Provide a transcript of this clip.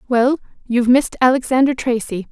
Well, you've missed Alexander Tracy.